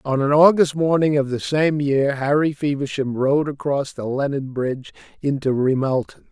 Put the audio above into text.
On an August morning of the same year, Harry Feversham rode across the Lennon Bridge into Remelton.